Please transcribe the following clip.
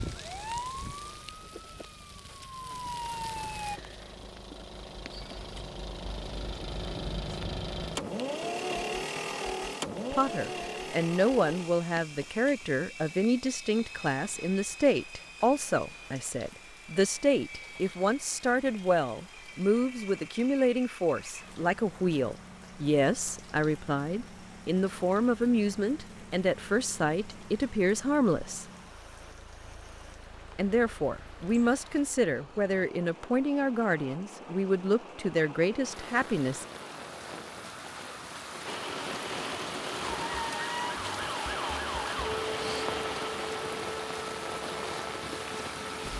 Potter, and no one will have the character of any distinct class in the state. Also, I said, the state, if once started well, moves with accumulating force, like a wheel. Yes, I replied, in the form of amusement, and at first sight it appears harmless. And therefore, we must consider whether in appointing our guardians we would look to their greatest happiness